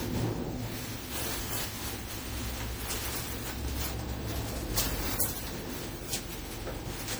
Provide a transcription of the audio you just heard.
(no speech)